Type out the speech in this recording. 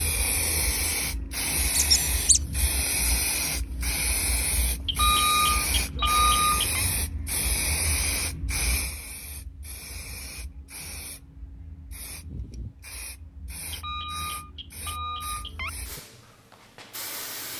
(no speech)